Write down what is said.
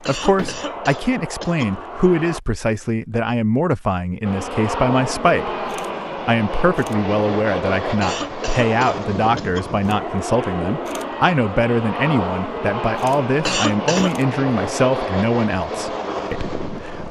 Of course, I can't explain who it is precisely that I am mortifying in this case by my spite. I am perfectly well aware that I cannot pay out the doctors by not consulting them. I know better than anyone that by all this I am only injuring myself and no one else.